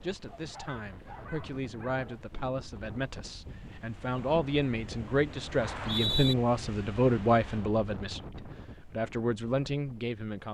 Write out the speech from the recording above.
Just at this time, Hercules arrived at the palace of Admetus, and found all the inmates in great distress for the impending loss of the devoted wife and beloved mistress, but afterwards relenting, gave him a